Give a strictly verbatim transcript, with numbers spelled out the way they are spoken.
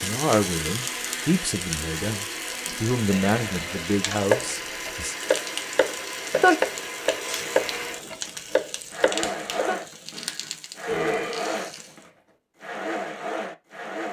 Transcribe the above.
No arguing. Heaps of them here down. To whom the management of the big house is...